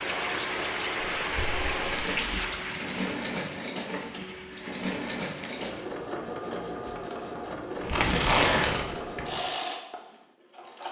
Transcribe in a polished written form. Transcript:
(no speech)